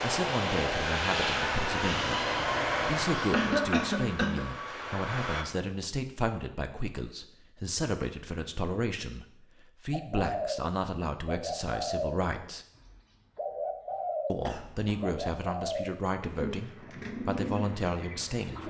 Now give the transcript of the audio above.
I said one day to an inhabitant of Pennsylvania, "Be so good as to explain to me how it happens that in a state founded by Quakers, is celebrated for its toleration, freed blacks are not allowed to exercise civil rights. Or the Negroes have an undisputed right to voting, but they voluntarily abstain from